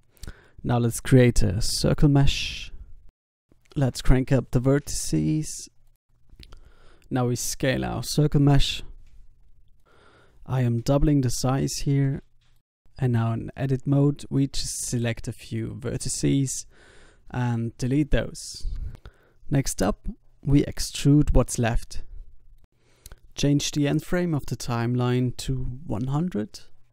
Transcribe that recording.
Now let's create a circle mesh. Let's crank up the vertices. Now we scale our circle mesh. I am doubling the size here. And now in edit mode, we just select a few vertices and delete those. Next up, we extrude what's left. Change the end frame of the timeline to 100